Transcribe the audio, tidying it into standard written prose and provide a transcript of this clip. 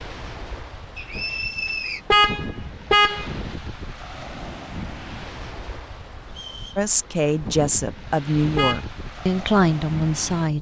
Doris K. Jessup of New York inclined on one side.